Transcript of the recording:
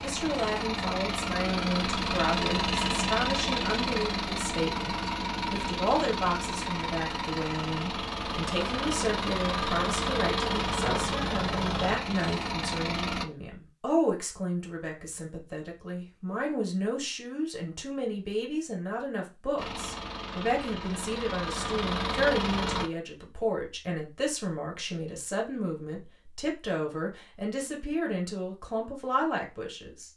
Mr. Lavin followed smilingly to corroborate this astonishing, unbelievable statement, lifting all their boxes from the back of the whaleman, and taking the circular, promised to write to the Excelsior Company that night concerning the premium. "Oh," exclaimed Rebecca sympathetically, "mine was no shoes and too many babies and not enough books." Rebecca had been seated on a stool very near to the edge of the porch, and at this remark she made a sudden movement, tipped over, and disappeared into a clump of lilac bushes.